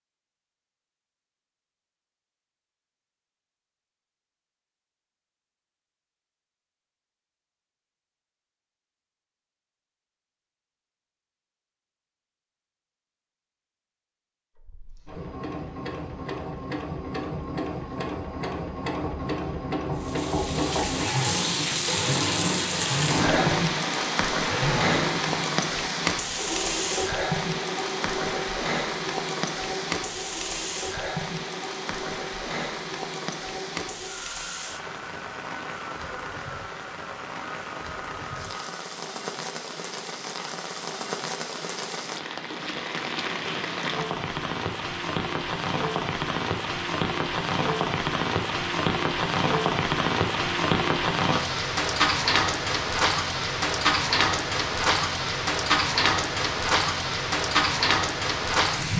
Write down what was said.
(no speech)